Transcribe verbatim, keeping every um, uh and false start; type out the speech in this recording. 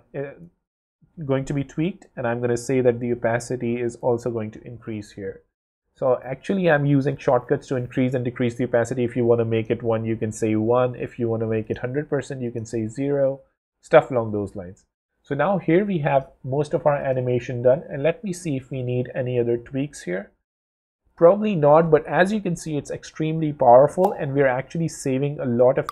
uh, going to be tweaked, and I'm going to say that the opacity is also going to increase here. So actually I'm using shortcuts to increase and decrease the opacity. If you want to make it one, you can say one. If you want to make it one hundred percent, you can say zero, stuff along those lines. So now here we have most of our animation done, and let me see if we need any other tweaks here. Probably not, but as you can see, it's extremely powerful, and we're actually saving a lot of